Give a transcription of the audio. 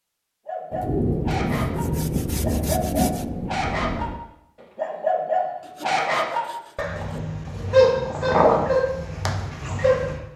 (no speech)